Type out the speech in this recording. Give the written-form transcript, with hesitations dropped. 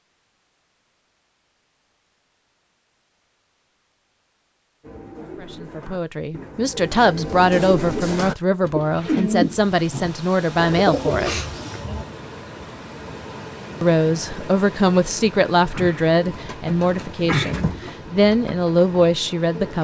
For poetry. Mr. Tubbs brought it over from North Riverboro and said somebody sent an order by mail for it. Rose, overcome with secret laughter, dread, and mortification. Then, in a low voice, she read the